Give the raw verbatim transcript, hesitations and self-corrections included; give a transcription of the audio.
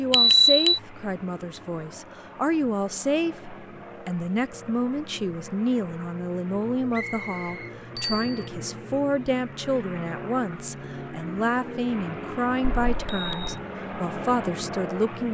"Are you all safe?" cried Mother's voice. "Are you all safe?" And the next moment she was kneeling on the linoleum of the hall, trying to kiss four damp children at once, and laughing and crying by turns, while Father stood looking